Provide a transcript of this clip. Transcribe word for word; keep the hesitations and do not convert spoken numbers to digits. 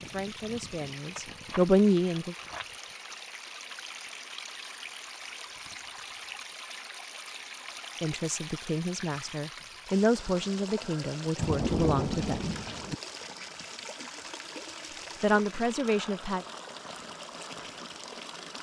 Frank and the Spaniards. Go bring ye and go. Interests of the king his master, in those portions of the kingdom which were to belong to them. That on the preservation of Pat